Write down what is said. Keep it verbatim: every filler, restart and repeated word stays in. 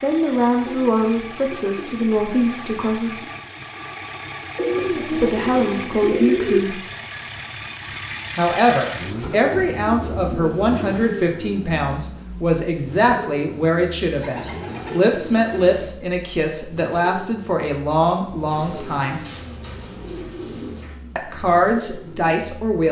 Then they ran through armed footsers to the northeast across the sea. But the Hellens called Euxine. However, every ounce of her one hundred fifteen pounds was exactly where it should have been. Lips met lips in a kiss that lasted for a long, long time. Cards, dice, or wheels